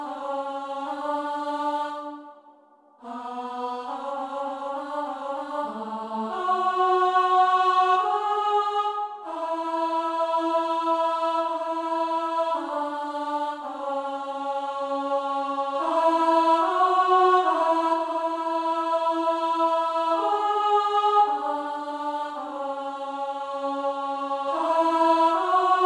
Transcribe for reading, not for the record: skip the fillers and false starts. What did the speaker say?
(no speech)